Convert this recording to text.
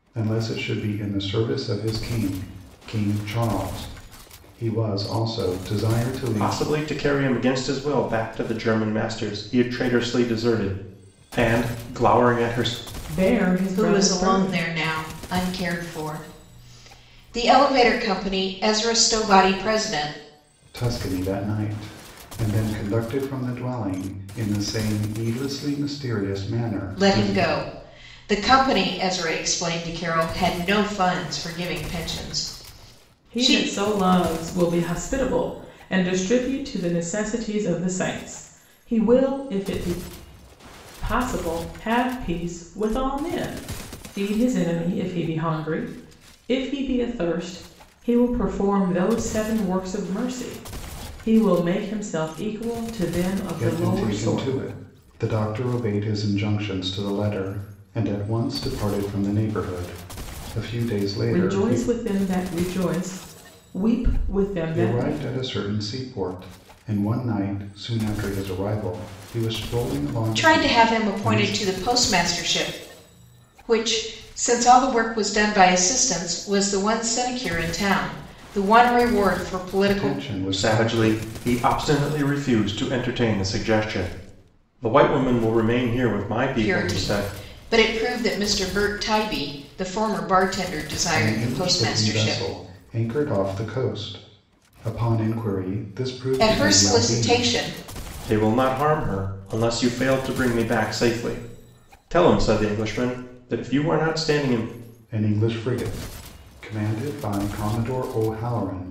unless it should be in the service of his king, King Charles. He was also desired to leave, possibly to carry him against his will back to the German masters he had traitorously deserted, and, glowering at her, there who is alone there now, uncared for. The elevator company, Ezra Stowbody president, Tuscany that night, and then conducted from the dwelling in the same needlessly mysterious manner. Let him go. The company, Ezra explained to Carol, had no funds for giving pensions. He that so loves will be hospitable and distribute to the necessities of the saints. He will, if it be possible, have peace with all men. Feed his enemy if he be hungry. If he be athirst, he will perform those 7 works of mercy. He will make himself equal to them of the lower sort. The doctor obeyed his injunctions to the letter, and at once departed from the neighborhood. A few days later, rejoice with them that rejoice, weep with them that weep. He arrived at a certain seaport, and one night, soon after his arrival, he was strolling along. Tried to have him appointed to the postmastership, which, since all the work was done by assistants, was the one sinecure in town, the one reward for political. Savagely, he obstinately refused to entertain the suggestion. The white woman will remain here with my people, he said. But it proved that Mr. Bert Tybee, the former bartender, desired the postmastership. Anchored off the coast. Upon inquiry, this proved at her solicitation. They will not harm her unless you fail to bring me back safely. Tell him, said the Englishman, that if you are not standing in an English frigate, commanded by Commodore O'Halloran,